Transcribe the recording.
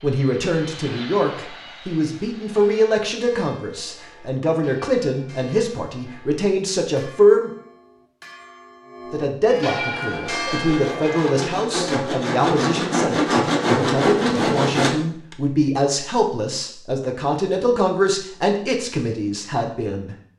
When he returned to New York, he was beaten for re-election to Congress, and Governor Clinton and his party retained such a firm that a deadlock occurred between the Federalist House and the opposition Senate. The government of Washington would be as helpless as the Continental Congress and its committees had been.